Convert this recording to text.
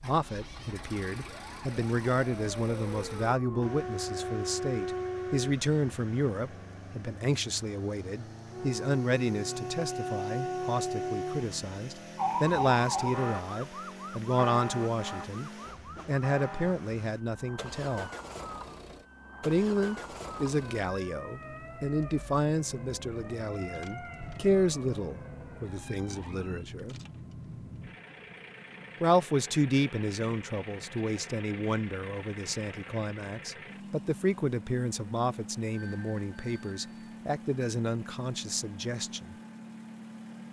Moffat, it appeared, had been regarded as one of the most valuable witnesses for the state. His return from Europe had been anxiously awaited, his unreadiness to testify caustically criticized. Then at last he had arrived, had gone on to Washington, and had apparently had nothing to tell. But England is a Gallio, and in defiance of Mr. Le Gallienne, cares little for the things of literature. Ralph was too deep in his own troubles to waste any wonder over this anticlimax, but the frequent appearance of Moffat's name in the morning papers acted as an unconscious suggestion.